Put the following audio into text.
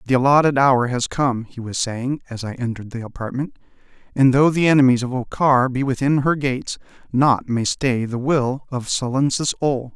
"The allotted hour has come," he was saying as I entered the apartment, "and though the enemies of Okkar be within her gates, naught may stay the will of sullen Sis-ol.